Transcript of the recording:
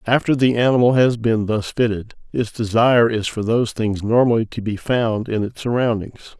After the animal has been thus fitted, its desire is for those things normally to be found in its surroundings.